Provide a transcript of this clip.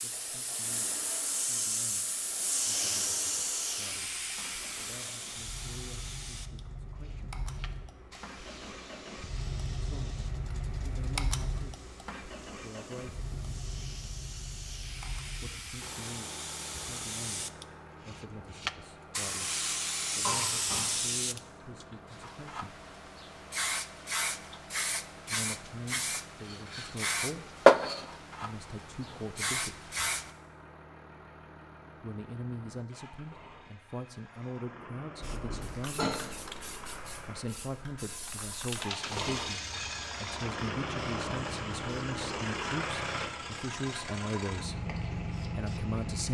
Take 2 quarter bishops. When the enemy is undisciplined and fights in unordered crowds against the thousands, I send 500 of our soldiers and beacon and tells me which of the estates of His Holiness and the troops, officials and labourers, and I command to send